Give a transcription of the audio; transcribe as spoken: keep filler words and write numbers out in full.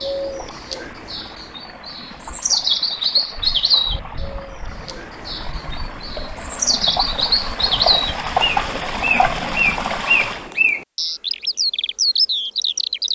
(no speech)